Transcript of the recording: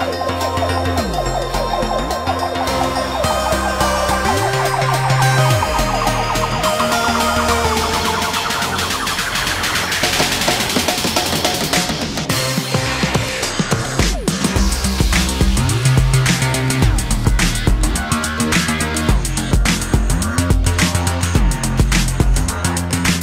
(no speech)